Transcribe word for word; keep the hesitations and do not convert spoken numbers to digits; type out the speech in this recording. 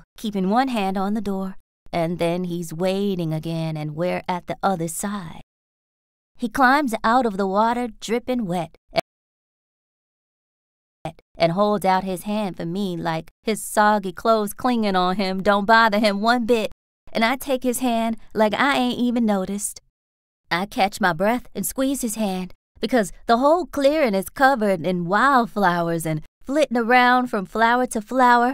keeping one hand on the door, and then he's waiting again, and we're at the other side. He climbs out of the water dripping wet and holds out his hand for me like his soggy clothes clinging on him don't bother him one bit, and I take his hand like I ain't even noticed. I catch my breath and squeeze his hand because the whole clearing is covered in wildflowers and flitting around from flower to flower,